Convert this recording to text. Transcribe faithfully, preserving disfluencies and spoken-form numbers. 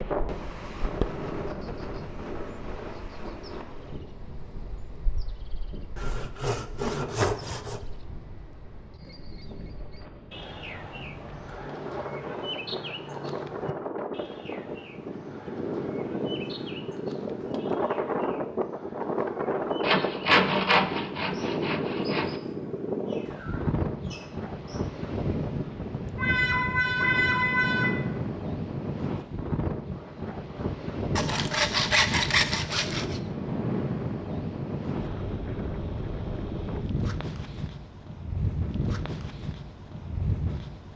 (no speech)